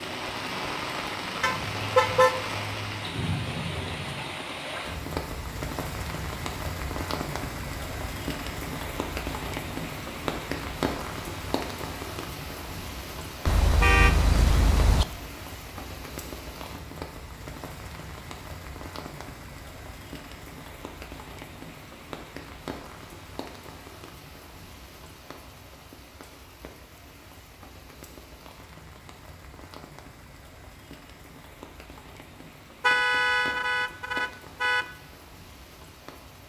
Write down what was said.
(no speech)